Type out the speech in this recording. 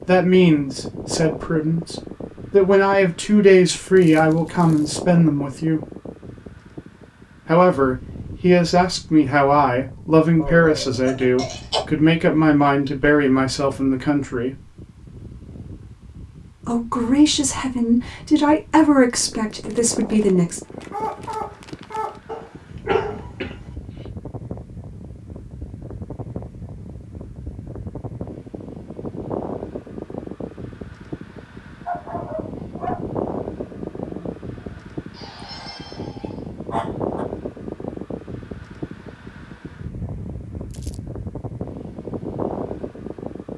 "That means," said Prudence, "that when I have 2 days free, I will come and spend them with you." However, he has asked me how I, loving Paris as I do, could make up my mind to bury myself in the country. Oh, gracious heaven! Did I ever expect that this would be the next...